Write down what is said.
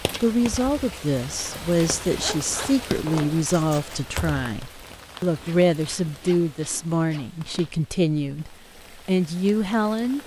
The result of this was that she secretly resolved to try. "Looked rather subdued this morning," she continued. "And you, Helen?"